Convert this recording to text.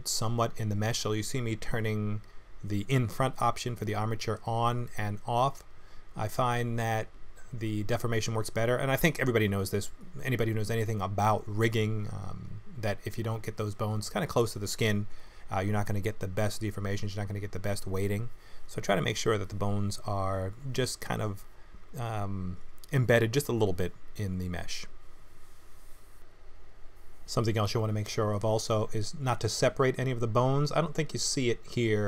somewhat in the mesh. So you see me turning the in front option for the armature on and off. I find that the deformation works better, and I think everybody knows this. Anybody who knows anything about rigging, that if you don't get those bones kind of close to the skin, you're not going to get the best deformations, you're not going to get the best weighting. So try to make sure that the bones are just kind of embedded just a little bit in the mesh. Something else you want to make sure of also is not to separate any of the bones. I don't think you see it here